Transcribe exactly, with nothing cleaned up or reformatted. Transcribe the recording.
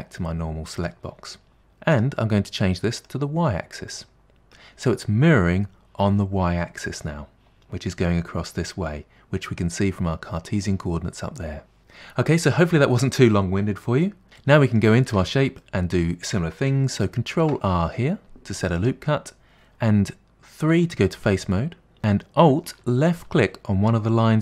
back to my normal select box. And I'm going to change this to the y-axis. So it's mirroring on the y-axis now, which is going across this way, which we can see from our Cartesian coordinates up there. Okay, so hopefully that wasn't too long-winded for you. Now we can go into our shape and do similar things. So Control R here to set a loop cut, and three to go to face mode, and Alt left click on one of the lines